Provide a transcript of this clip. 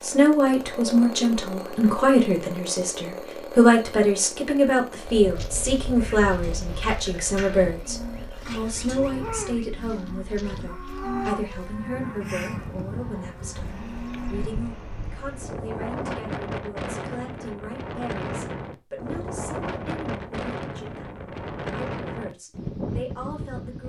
Snow White was more gentle and quieter than her sister, who liked better skipping about the fields, seeking flowers and catching summer birds, while Snow White stayed at home with her mother, either helping her in her work or, when that was done, reading, constantly running together in the woods, collecting ripe berries, but not a single animal would venture them. However, first, they all felt the